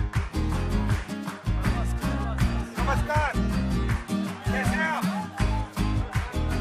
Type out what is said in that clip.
(no speech)